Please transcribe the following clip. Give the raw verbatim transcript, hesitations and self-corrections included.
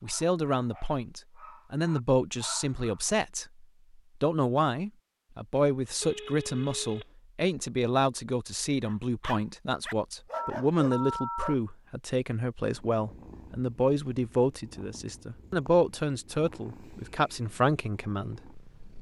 We sailed around the point, and then the boat just simply upset. Don't know why. A boy with such grit and muscle ain't to be allowed to go to seed on Blue Point, that's what. But womanly little Prue had taken her place well, and the boys were devoted to their sister. And the boat turns turtle, with Captain Frank in command.